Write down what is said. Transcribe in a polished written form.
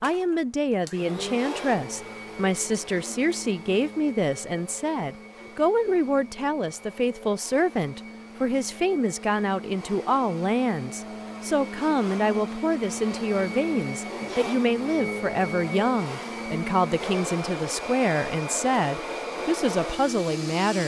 I am Medea the Enchantress. My sister Circe gave me this and said, "Go and reward Talus the faithful servant, for his fame is gone out into all lands. So come, and I will pour this into your veins, that you may live forever young," and called the kings into the square and said, "This is a puzzling matter.